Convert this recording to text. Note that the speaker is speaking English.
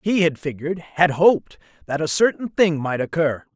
He had figured, had hoped, that a certain thing might occur.